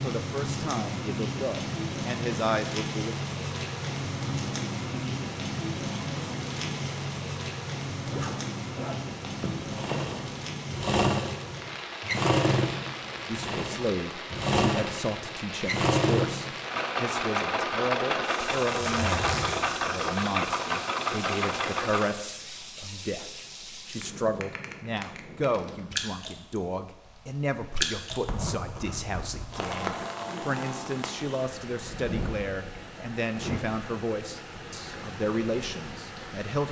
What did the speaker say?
For the first time, he looked up, and his eyes were full of tears. Useful slave, who had sought to check his horse. This was a terrible, terrible man, but a monster who gave it the caress of death. She struggled. Now, go, you drunken dog, and never put your foot inside this house again. For an instant, she lost their steady glare, and then she found her voice. Of their relations had held